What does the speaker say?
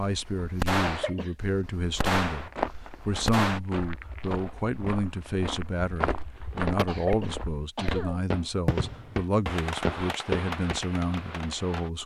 high-spirited youths who repaired to his standard were some who, though quite willing to face a battery, were not at all disposed to deny themselves the luxuries with which they had been surrounded in Soho's